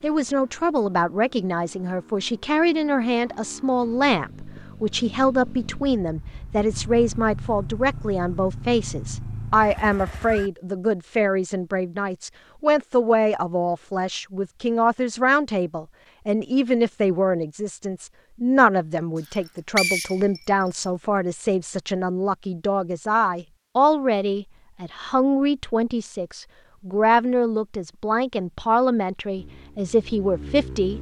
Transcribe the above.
There was no trouble about recognizing her, for she carried in her hand a small lamp, which she held up between them, that its rays might fall directly on both faces. "I am afraid the good fairies and brave knights went the way of all flesh with King Arthur's Round Table, and even if they were in existence, none of them would take the trouble to limp down so far to save such an unlucky dog as I." Already, at hungry 26, Grosvenor looked as blank and parliamentary as if he were 50